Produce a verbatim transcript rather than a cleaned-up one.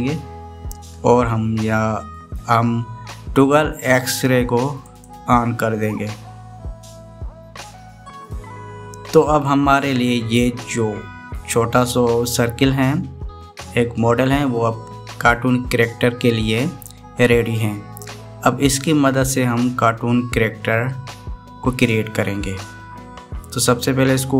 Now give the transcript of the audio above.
और हम या हम टॉगल एक्सरे को ऑन कर देंगे। तो अब हमारे लिए ये जो छोटा सा सर्किल है, एक मॉडल है, वो अब कार्टून कैरेक्टर के लिए रेडी हैं। अब इसकी मदद से हम कार्टून कैरेक्टर को क्रिएट करेंगे। तो सबसे पहले इसको